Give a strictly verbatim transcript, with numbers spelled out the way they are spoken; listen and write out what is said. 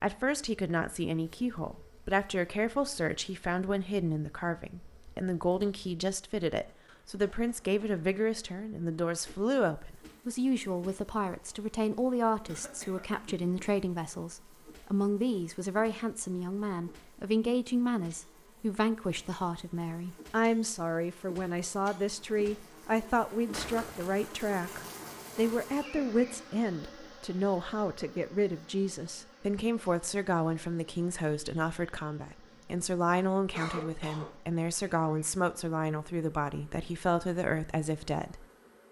At first he could not see any keyhole, but after a careful search he found one hidden in the carving, and the golden key just fitted it, so the prince gave it a vigorous turn and the doors flew open. It was usual with the pirates to retain all the artists who were captured in the trading vessels. Among these was a very handsome young man of engaging manners, who vanquished the heart of Mary. I'm sorry, for when I saw this tree, I thought we'd struck the right track. They were at their wits' end to know how to get rid of Jesus. Then came forth Sir Gawain from the king's host and offered combat, and Sir Lionel encountered with him, and there Sir Gawain smote Sir Lionel through the body, that he fell to the earth as if dead.